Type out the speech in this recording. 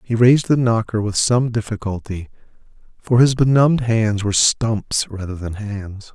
He raised the knocker with some difficulty, for his benumbed hands were stumps rather than hands.